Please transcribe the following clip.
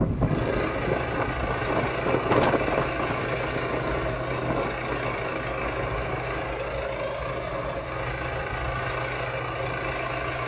(no speech)